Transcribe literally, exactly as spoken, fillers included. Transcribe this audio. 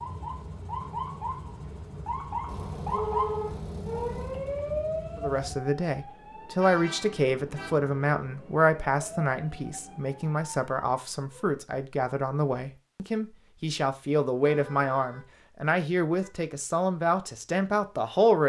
For the rest of the day, till I reached a cave at the foot of a mountain, where I passed the night in peace, making my supper off some fruits I had gathered on the way. Him, he shall feel the weight of my arm, and I herewith take a solemn vow to stamp out the whole race.